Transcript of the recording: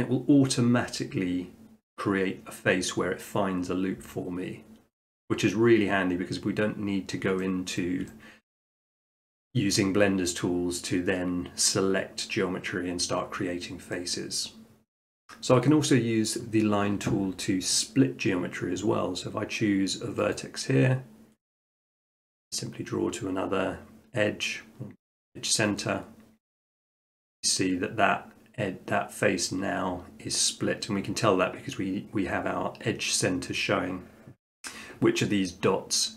It will automatically create a face where it finds a loop for me, which is really handy because we don't need to go into using Blender's tools to then select geometry and start creating faces. So I can also use the line tool to split geometry as well. So if I choose a vertex here, simply draw to another edge center, you see that that face now is split, and we can tell that because we have our edge center showing. Which of these dots